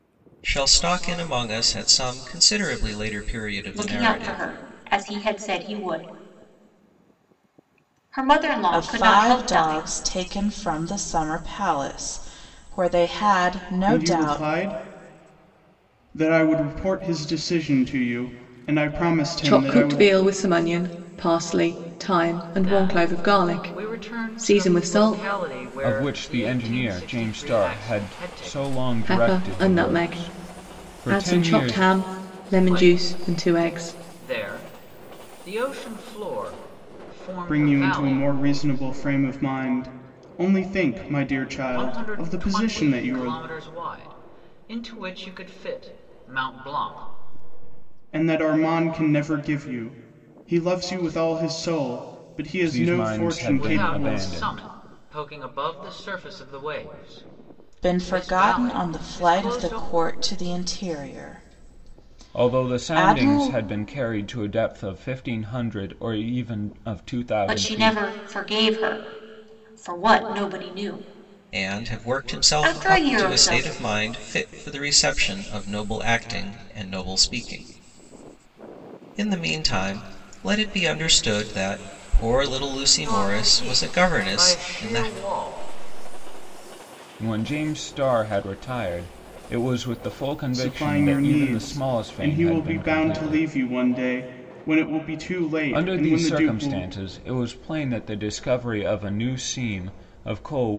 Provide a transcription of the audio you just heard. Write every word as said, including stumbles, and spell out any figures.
shall stalk in among us at some considerably later period of the looking narrative. Looking out for her, as he had said he would. Her mother-in-law could not help dying. Of five dogs taken from the summer palace, where they had, no and doubt... You replied that I would report his decision to you, and I promised him Chop that I would... Chopped veal with some onion, parsley, thyme, and one clove of garlic. Season with salt, of which the engineer, James Stark, had so long directed pepper and nutmeg. Add some chopped years... ham, lemon juice, and two eggs. There, the ocean floor bring you into a more reasonable frame of mind. Only think, my dear child, of the position that you are kilometers wide, into which you could fit Mount Blanc, and that Armand can never give you. He loves you with all his soul, but he has These no fortune capable of summit poking above the surface of the waves. Been forgotten on the flight of the court to the interior. Although the soundings Admiral, had been carried to a depth of fifteen hundred or even of two thousand But she feet. never forgave her. For what, nobody knew. And have worked himself After up a year to a state of mind fit for the reception of noble acting and noble speaking. In the meantime, let it be understood that poor little Lucy Morris was a governess in the... When James Starr had retired, it was with the full conviction that even needs, the smallest thing and he will be bound completed. to leave you one day, when it will be too late. Under and these when the circumstances, will... it was plain that the discovery of a new seam of coal